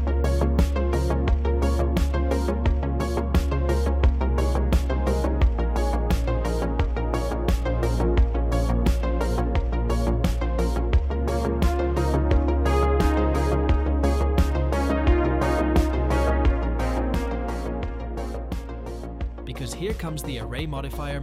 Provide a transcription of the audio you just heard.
Because here comes the array modifier